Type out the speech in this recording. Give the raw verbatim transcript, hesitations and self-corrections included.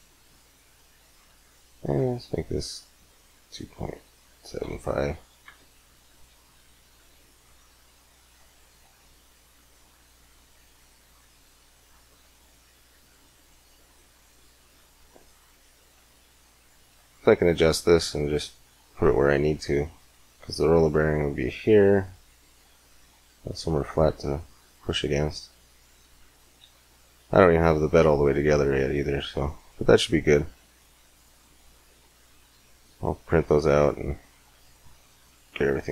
And let's make this two point seven five. So I can adjust this and just put it where I need to, because the roller bearing will be here. That's somewhere flat to push against. I don't even have the bed all the way together yet either, so but that should be good. I'll print those out and get everything